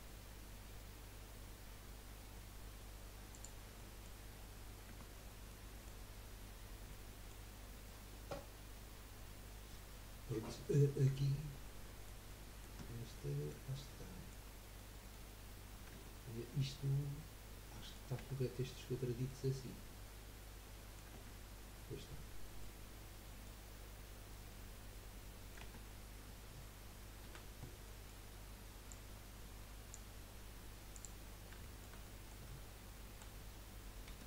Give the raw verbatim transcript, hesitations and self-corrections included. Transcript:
Aquí este hasta isto acho que está correto estes quadraditos assim. Pois está.